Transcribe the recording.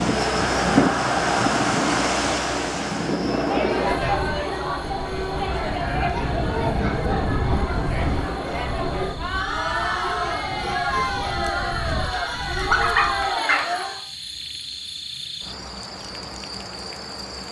(no speech)